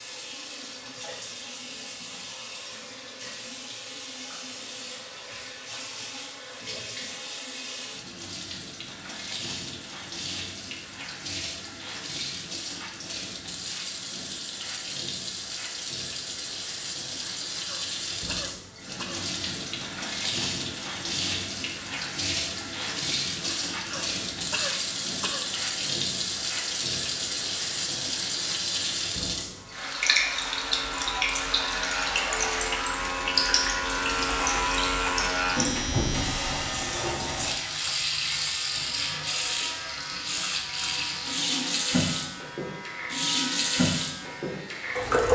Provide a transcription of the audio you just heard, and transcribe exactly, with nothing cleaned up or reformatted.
(no speech)